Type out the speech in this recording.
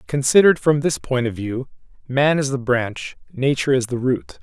Considered from this point of view, man is the branch, nature is the root.